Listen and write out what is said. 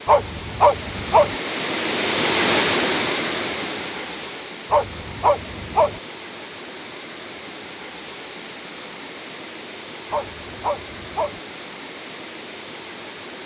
(no speech)